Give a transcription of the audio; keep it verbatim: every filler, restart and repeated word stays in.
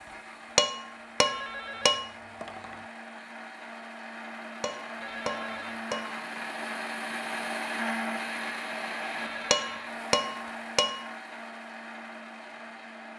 (no speech)